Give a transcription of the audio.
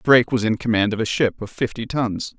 Drake was in command of a ship of 50 tons.